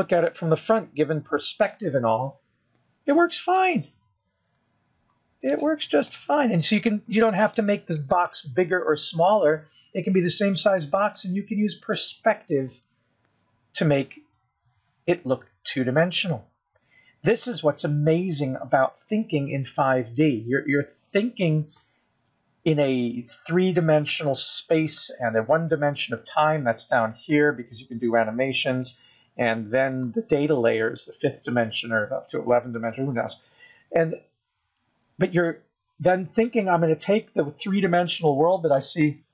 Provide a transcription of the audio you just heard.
look at it from the front, given perspective and all, it works fine. It works just fine. And so you don't have to make this box bigger or smaller. It can be the same size box, and you can use perspective to make it look two-dimensional. This is what's amazing about thinking in 5D. You're thinking in a three-dimensional space and a one dimension of time. That's down here because you can do animations. And then the data layers, the fifth dimension or up to 11 dimension, who knows. But you're then thinking, I'm going to take the three-dimensional world that I see